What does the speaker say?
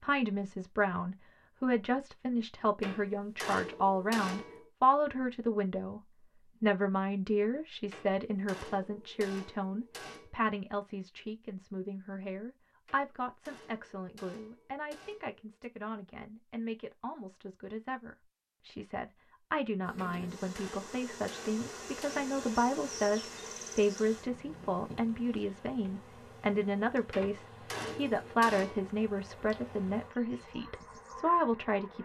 Kind Mrs. Brown, who had just finished helping her young charge all round, followed her to the window. "Never mind, dear," she said in her pleasant, cheery tone, patting Elsie's cheek and smoothing her hair. "I've got some excellent glue, and I think I can stick it on again and make it almost as good as ever," she said. "I do not mind when people say such things, because I know the Bible says, 'Favor is deceitful, and beauty is vain,' and in another place, 'He that flattereth his neighbor spreadeth a net for his feet.' So I will try to keep